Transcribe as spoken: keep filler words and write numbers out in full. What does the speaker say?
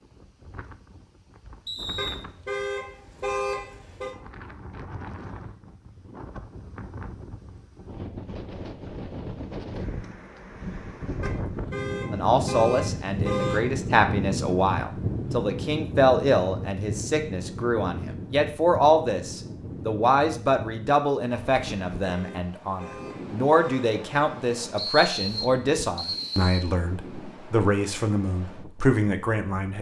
All solace and in the greatest happiness a while, till the king fell ill, and his sickness grew on him. Yet for all this, the wise but redouble in affection of them and honor, nor do they count this oppression or dishonor. I had learned the rays from the moon, proving that Grantline had